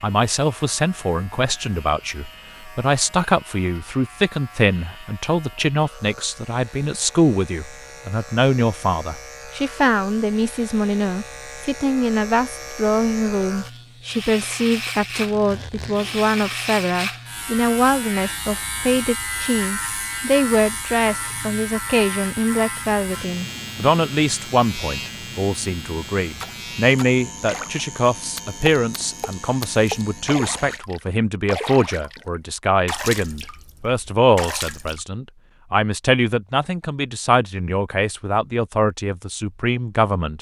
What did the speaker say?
I myself was sent for and questioned about you, but I stuck up for you through thick and thin and told the tchinovniks that I had been at school with you and had known your father. She found the Mrs. Molyneux sitting in a vast drawing room. She perceived afterward it was one of several, in a wilderness of faded chintz. They were dressed on this occasion in black velveteen. But on at least one point all seemed to agree, namely that Chichikov's appearance and conversation were too respectable for him to be a forger or a disguised brigand. "First of all," said the President, "I must tell you that nothing can be decided in your case without the authority of the Supreme Government.